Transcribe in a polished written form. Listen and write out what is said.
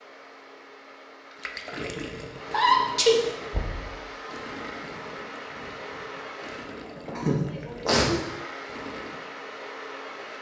Chi.